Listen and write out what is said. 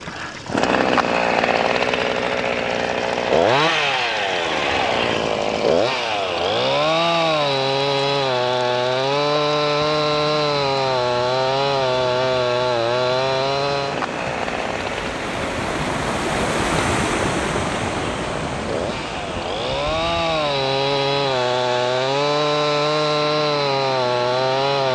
(no speech)